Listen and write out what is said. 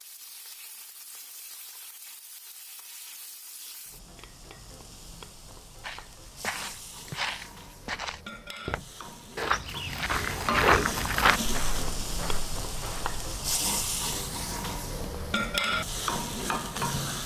(no speech)